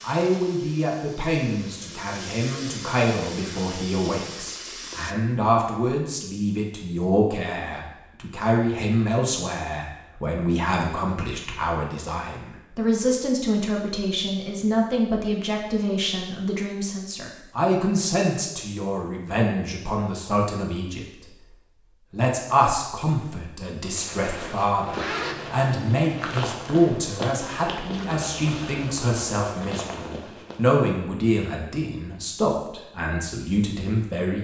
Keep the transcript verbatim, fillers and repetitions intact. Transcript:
I will be at the pains to carry him to Cairo before he awakes, and afterwards leave it to your care to carry him elsewhere when we have accomplished our design." The resistance to interpretation is nothing but the objectivation of the dream censor. "I consent to your revenge upon the Sultan of Egypt. Let us comfort a distressed father, and make his daughter as happy as she thinks herself miserable." Knowing Buddir ad Deen stopped and saluted him very